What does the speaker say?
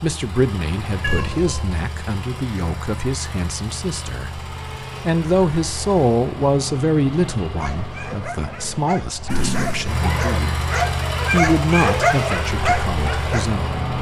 Mr. Bridmain had put his neck under the yoke of his handsome sister, and though his soul was a very little one, of the smallest description indeed, he would not have ventured to call it his own.